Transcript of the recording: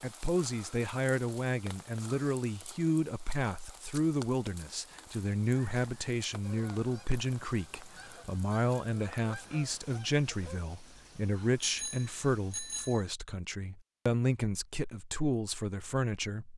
At Posies, they hired a wagon and literally hewed a path through the wilderness to their new habitation near Little Pigeon Creek, 1.5 miles east of Gentryville, in a rich and fertile forest country. On Lincoln's kit of tools for their furniture,